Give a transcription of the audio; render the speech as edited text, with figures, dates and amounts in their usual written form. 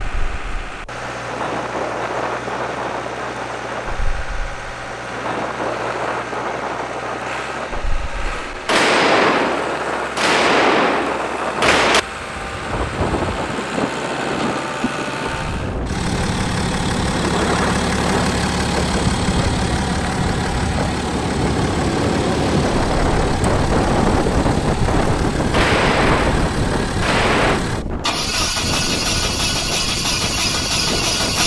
(no speech)